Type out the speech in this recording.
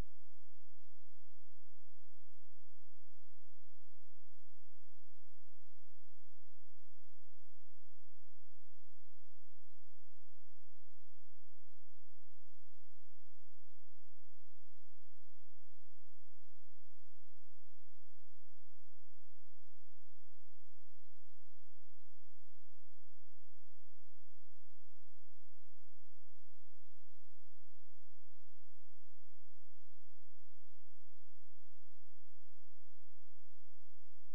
(no speech)